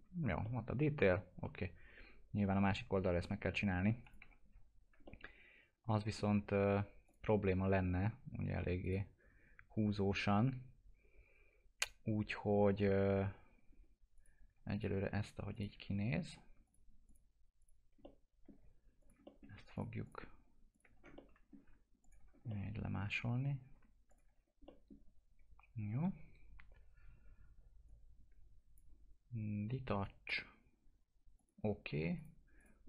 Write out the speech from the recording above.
Jó, ott a detail, oké. Nyilván a másik oldalra ezt meg kell csinálni. Az viszont probléma lenne, ugye eléggé húzósan. Úgyhogy egyelőre ezt, ahogy így kinéz, ezt fogjuk így lemásolni. Jó. Detach. Oké.